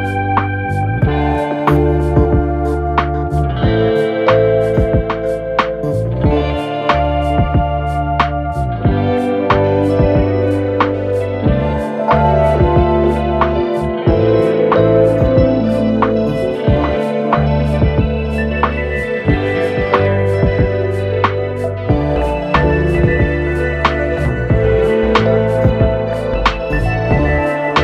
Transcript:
(no speech)